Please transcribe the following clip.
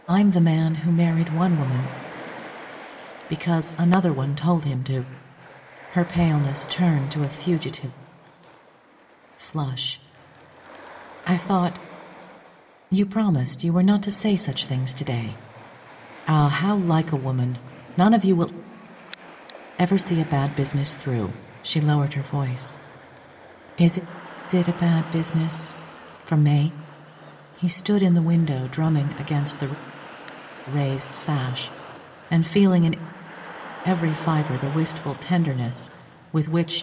I'm the man who married one woman because another one told him to. Her paleness turned to a fugitive flush. I thought, you promised you were not to say such things today. Ah, how like a woman. None of you will ever see a bad business through. She lowered her voice. Is it a bad business for May? He stood in the window, drumming against the raised sash, and feeling in every fiber the wistful tenderness with which